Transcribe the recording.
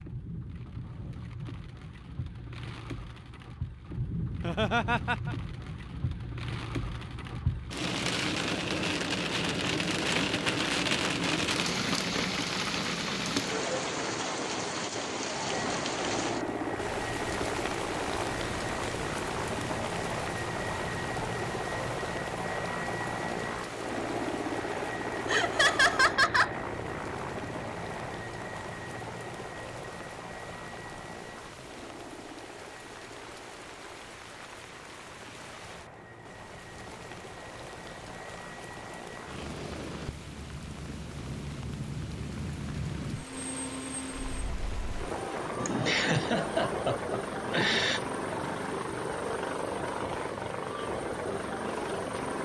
(no speech)